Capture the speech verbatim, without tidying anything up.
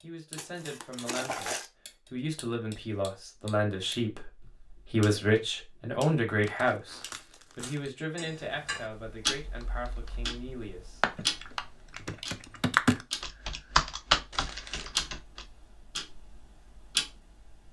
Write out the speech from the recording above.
He was descended from Melanthius, who used to live in Pylos, the land of sheep. He was rich and owned a great house, but he was driven into exile by the great and powerful king Neleus.